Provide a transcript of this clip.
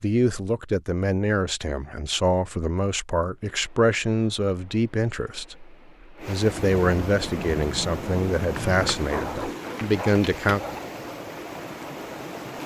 The youth looked at the men nearest him and saw, for the most part, expressions of deep interest, as if they were investigating something that had fascinated them and begun to count.